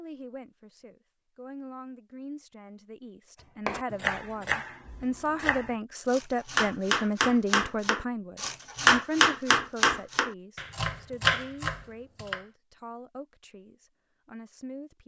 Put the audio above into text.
He went, forsooth, going along the green strand to the east and ahead of that water, and saw how the bank sloped up gently from its ending toward the pine wood, in front of whose close-set trees stood 3 great bold, tall oak trees on a smooth